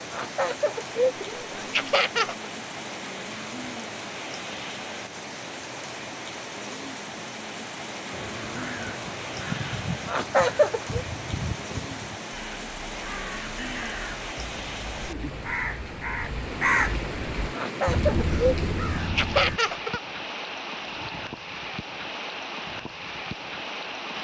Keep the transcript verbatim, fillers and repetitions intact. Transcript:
(no speech)